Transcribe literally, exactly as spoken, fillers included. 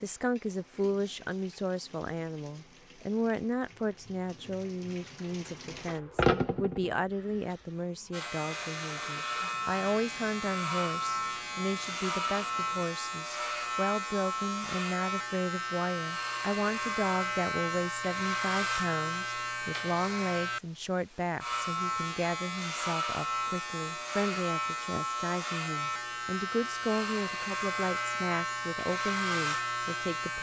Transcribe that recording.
The skunk is a foolish, unresourceful animal, and were it not for its natural, unique means of defense, would be utterly at the mercy of dogs or hunters. I always hunt on a horse, and they should be the best of horses, well broken and not afraid of wire. I want a dog that will weigh seventy-five pounds, with long legs and short back, so he can gather himself up quickly, friendly after chastising him, and a good scolding with a couple of light smacks with open hand will take the